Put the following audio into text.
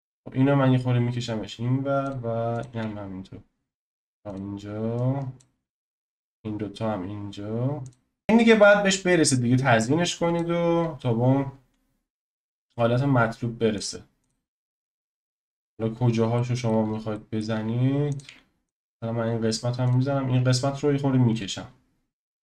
اینو من یه خورده میکشمش اینور و اینم همینطور تا اینجا، این دوتا هم اینجا. این دیگه باید بهش برسه دیگه، تزیینش کنید و تا به اون حالت مطلوب برسه. حالا کجاهاشو شما میخواید بزنید، حالا من این قسمت هم میزنم، این قسمت رو یه خورده میکشم.